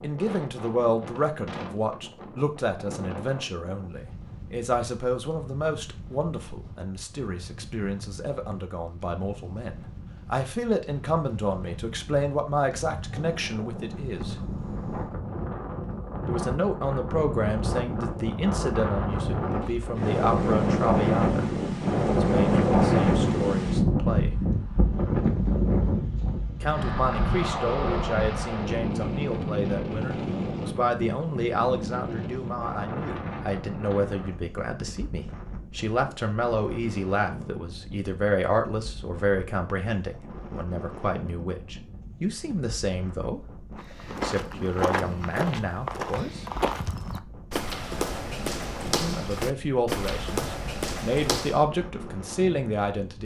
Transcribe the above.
In giving to the world the record of what, looked at as an adventure only, is, I suppose, one of the most wonderful and mysterious experiences ever undergone by mortal men, I feel it incumbent on me to explain what my exact connection with it is. There was a note on the program saying that the incidental music would be from the opera Traviata, that was made from the same story as the play. Count of Monte Cristo, which I had seen James O'Neill play that winter, was by the only Alexandre Dumas I knew. I didn't know whether you'd be glad to see me. She laughed her mellow, easy laugh that was either very artless or very comprehending. One never quite knew which. You seem the same, though. Except you're a young man now, of course. I have a very few alterations, made with the object of concealing the identity